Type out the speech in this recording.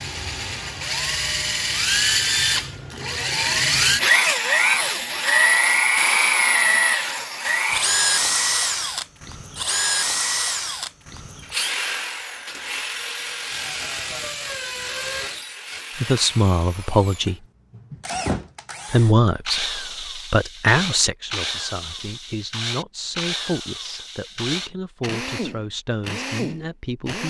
With a smile of apology. And wives. But our section of society is not so faultless that we can afford to throw stones in at people who